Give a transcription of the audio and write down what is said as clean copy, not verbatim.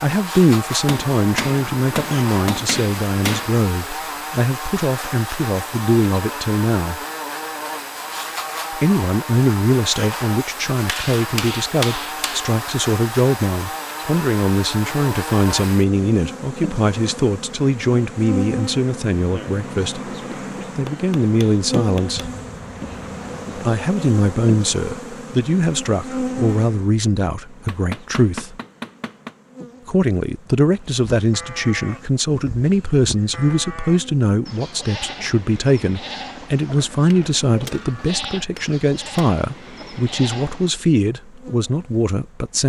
I have been for some time trying to make up my mind to sell Diana's Grove. I have put off and put off the doing of it till now. Anyone owning real estate on which China clay can be discovered strikes a sort of goldmine. Pondering on this and trying to find some meaning in it occupied his thoughts till he joined Mimi and Sir Nathaniel at breakfast. They began the meal in silence. "I have it in my bones, sir, that you have struck, or rather reasoned out, a great truth." Accordingly, the directors of that institution consulted many persons who were supposed to know what steps should be taken, and it was finally decided that the best protection against fire, which is what was feared, was not water but sand.